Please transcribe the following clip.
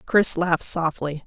Chris laughs softly.